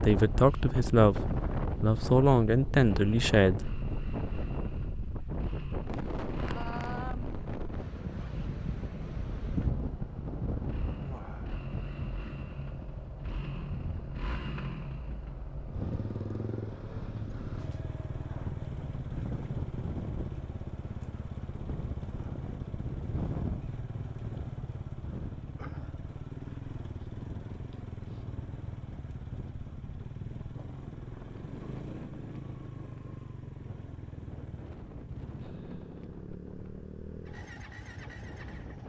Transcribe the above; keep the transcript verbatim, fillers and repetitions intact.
David talked of his love, love so long and tenderly shed.